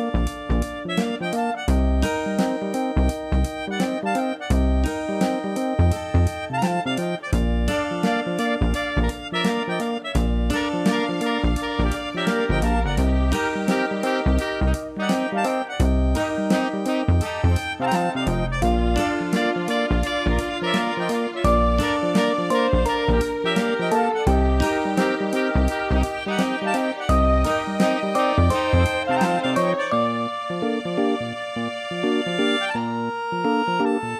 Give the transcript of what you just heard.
(no speech)